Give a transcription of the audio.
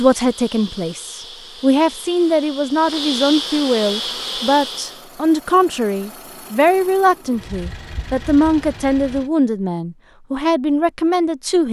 what had taken place. We have seen that it was not of his own free will, but, on the contrary, very reluctantly, that the monk attended the wounded man, who had been recommended to him.